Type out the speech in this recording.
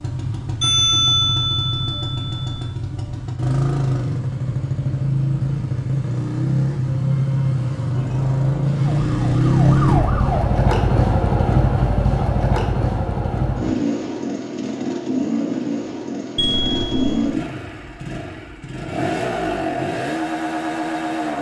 (no speech)